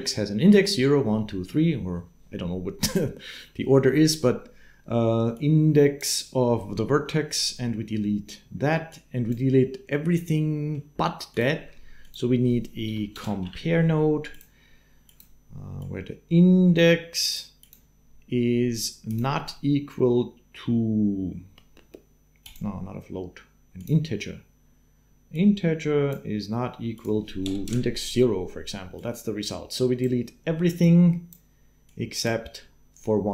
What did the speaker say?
X has an index 0, 1, 2, 3, or I don't know what the order is, but index of the vertex, and we delete that, and we delete everything but that. So we need a compare node where the index is not equal to, no, not a float, an integer. Integer is not equal to index 0, for example. That's the result. So we delete everything except for 1.